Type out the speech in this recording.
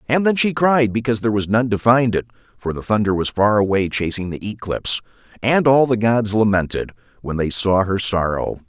And then she cried because there was none to find it, for the thunder was far away chasing the eclipse. And all the gods lamented when they saw her sorrow.